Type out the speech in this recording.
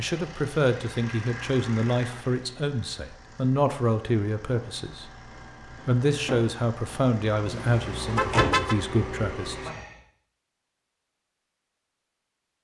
I should have preferred to think he had chosen the life for its own sake, and not for ulterior purposes. And this shows how profoundly I was out of sympathy with these good Trappists.